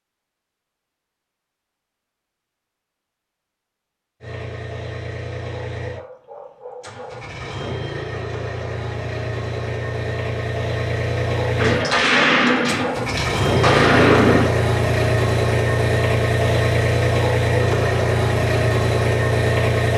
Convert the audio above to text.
(no speech)